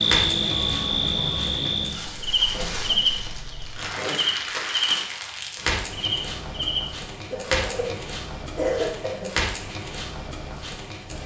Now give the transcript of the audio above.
(no speech)